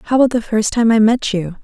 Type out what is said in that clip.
How about the first time I met you?